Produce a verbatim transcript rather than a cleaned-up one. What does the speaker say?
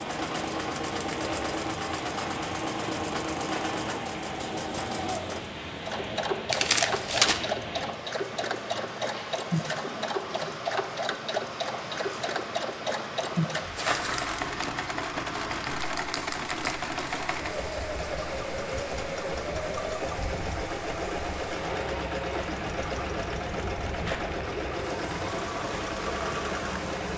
(no speech)